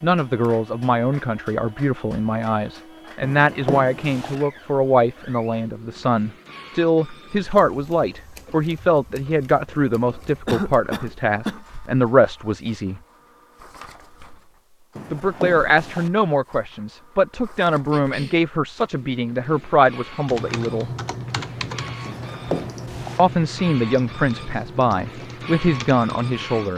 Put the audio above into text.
None of the girls of my own country are beautiful in my eyes, and that is why I came to look for a wife in the land of the sun. Still, his heart was light, for he felt that he had got through the most difficult part of his task, and the rest was easy. The bricklayer asked her no more questions, but took down a broom and gave her such a beating that her pride was humbled a little. Often seen the young prince pass by, with his gun on his shoulder,